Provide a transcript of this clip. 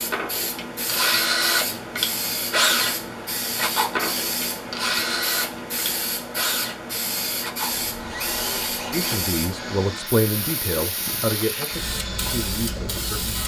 Each of these will explain in detail how to get epic including useful for certain